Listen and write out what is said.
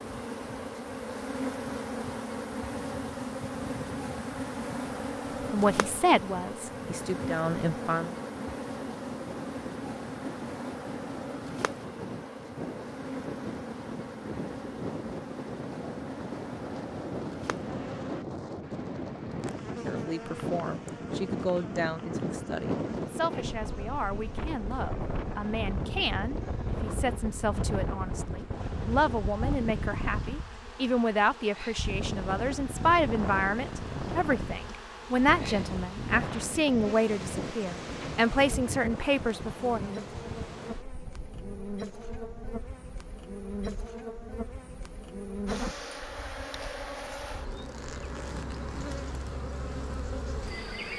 What he said was... He stooped down and fondled. Perform. She could go down into the study. Selfish as we are, we can love. A man can, if he sets himself to it honestly, love a woman and make her happy, even without the appreciation of others, in spite of environment, everything. When that gentleman, after seeing the waiter disappear, and placing certain papers before him,